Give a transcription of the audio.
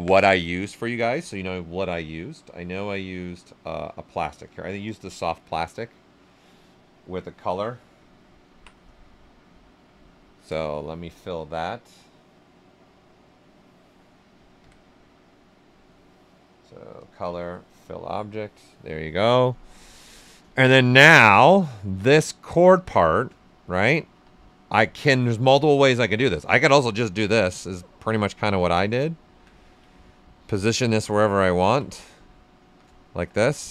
what I used for you guys, so you know what I used. I know I used a plastic here. I used the soft plastic with a color. So let me fill that. So color, fill object. There you go. And then now this cord part, right? There's multiple ways I can do this. I could also just do this, is pretty much kind of what I did. Position this wherever I want, like this.